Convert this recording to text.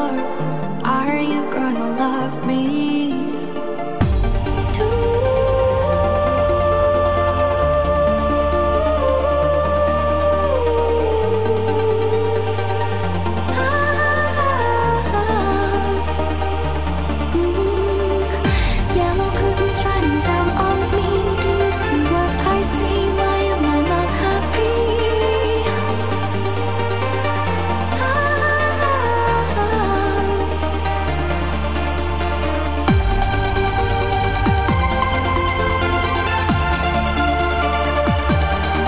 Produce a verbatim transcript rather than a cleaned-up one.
Are you gonna love me?